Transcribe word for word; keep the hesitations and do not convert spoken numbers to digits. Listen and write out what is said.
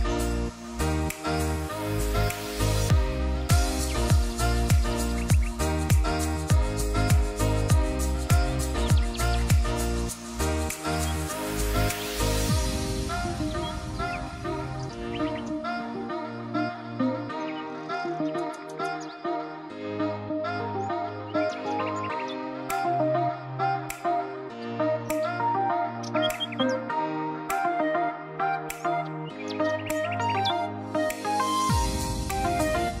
(no speech)